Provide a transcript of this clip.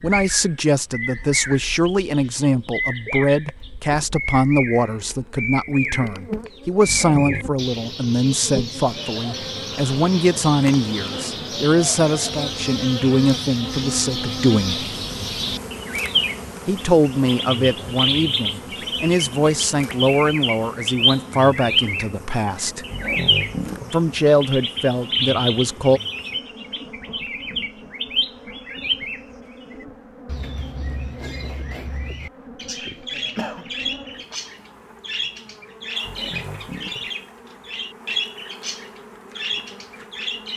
when I suggested that this was surely an example of bread cast upon the waters that could not return. He was silent for a little and then said thoughtfully, "As one gets on in years, there is satisfaction in doing a thing for the sake of doing it." He told me of it one evening, and his voice sank lower and lower as he went far back into the past. From childhood felt that I was called